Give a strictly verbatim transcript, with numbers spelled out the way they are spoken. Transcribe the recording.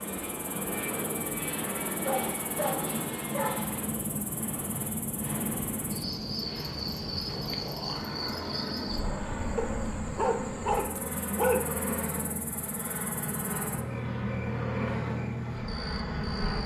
(no speech)